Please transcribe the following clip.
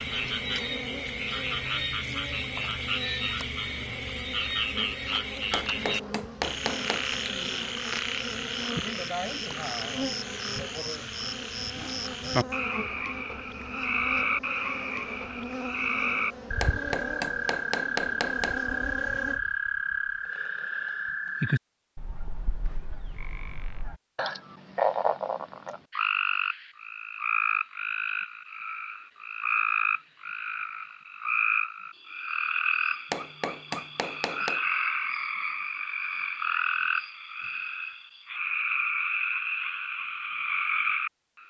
(no speech)